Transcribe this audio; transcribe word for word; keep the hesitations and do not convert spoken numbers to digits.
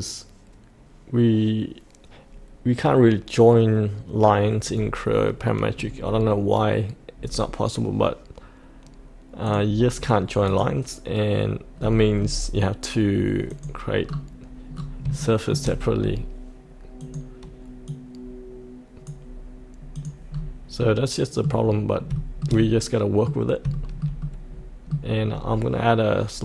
we we can't really join lines in Creo parametric. I don't know why it's not possible, but uh, you just can't join lines, and that means you have to create surface separately. So that's just a problem, but we just gotta work with it. And I'm gonna add a